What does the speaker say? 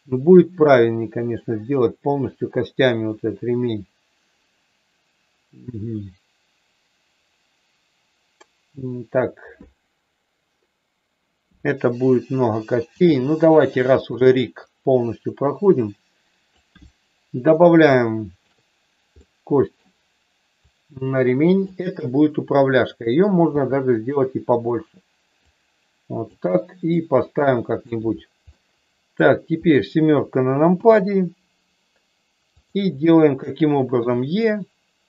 Но будет правильнее, конечно, сделать полностью костями вот этот ремень. Так. Это будет много костей. Ну давайте, раз уже риг полностью проходим, добавляем кость на ремень. Это будет управляшка. Ее можно даже сделать и побольше. Вот так. И поставим как-нибудь. Так, теперь семерка на нампаде. И делаем каким образом Е.